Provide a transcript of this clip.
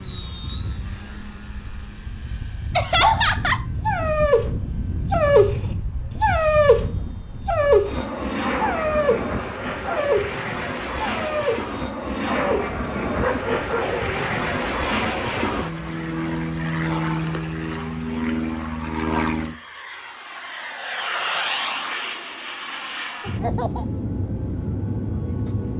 (no speech)